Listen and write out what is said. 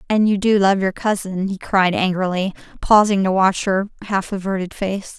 "And you do love your cousin," he cried angrily, pausing to watch her half-averted face.